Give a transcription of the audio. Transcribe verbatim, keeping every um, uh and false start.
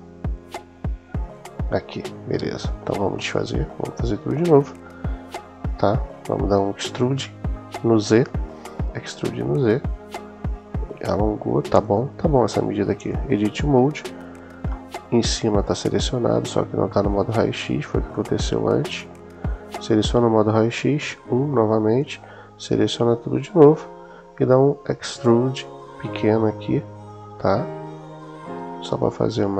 Aqui, beleza. Então vamos desfazer. Vamos fazer tudo de novo. Tá? Vamos dar um extrude no Z. Extrude no Z. Alongou, tá bom. Tá bom essa medida aqui. Edit Mode. Em cima está selecionado, só que não está no modo raio-x, foi o que aconteceu antes. Seleciona o modo raio-x, um novamente. Seleciona tudo de novo. E dá um extrude pequeno aqui, tá? Só para fazer uma